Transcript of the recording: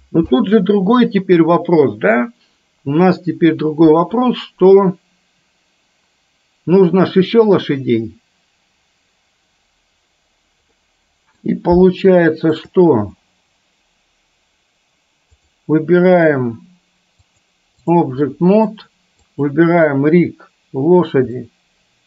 Но тут же другой теперь вопрос, да? У нас теперь другой вопрос, что нужно еще лошадей. И получается, что выбираем Object Mode, выбираем rig лошади.